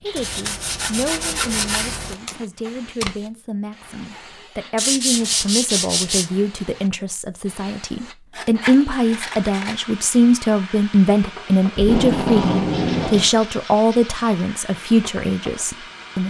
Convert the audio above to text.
Hitherto, no one in the United States has dared to advance the maxim that everything is permissible with a view to the interests of society. An impious adage which seems to have been invented in an age of freedom to shelter all the tyrants of future ages.